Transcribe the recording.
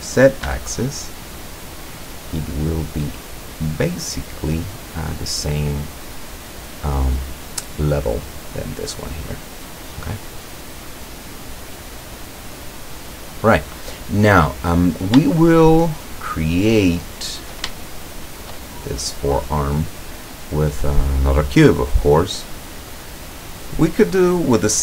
z-axis, it will be basically the same level than this one here. Okay. Right. Now we will create this forearm with another cube, of course. We could do with the